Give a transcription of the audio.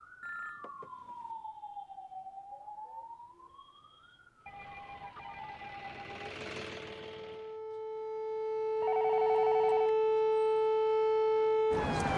(no speech)